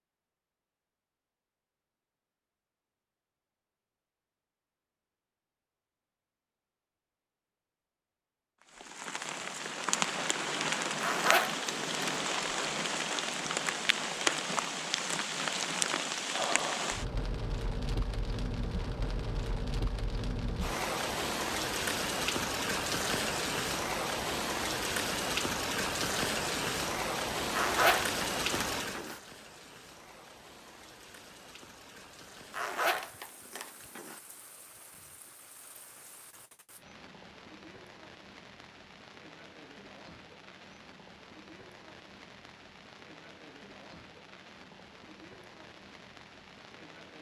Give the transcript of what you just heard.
(no speech)